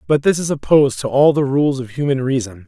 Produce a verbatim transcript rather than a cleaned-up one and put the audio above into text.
But this is opposed to all the rules of human reason.